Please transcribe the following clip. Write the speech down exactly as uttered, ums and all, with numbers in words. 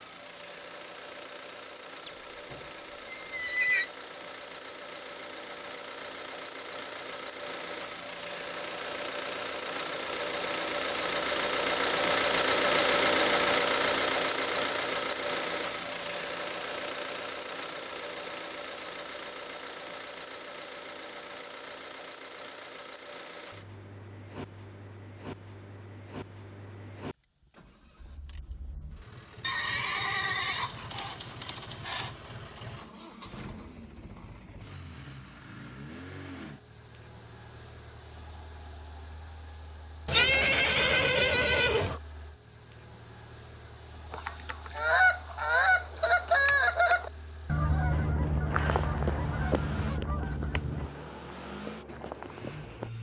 (no speech)